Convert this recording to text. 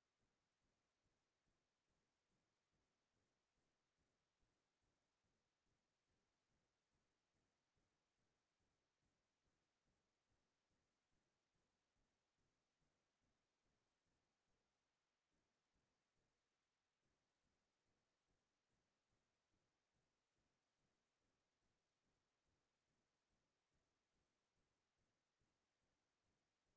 (no speech)